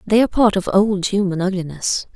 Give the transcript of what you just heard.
They are part of old human ugliness.